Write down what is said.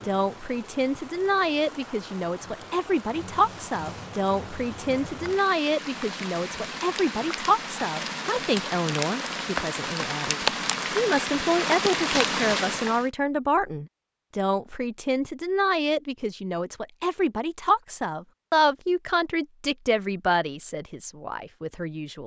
Don't pretend to deny it because you know it's what everybody talks of. Don't pretend to deny it because you know it's what everybody talks of. I think, Eleanor, he presently added, we must employ Ethel to take care of us in our return to Barton. Don't pretend to deny it because you know it's what everybody talks of. Love, you contradict everybody, said his wife with her usual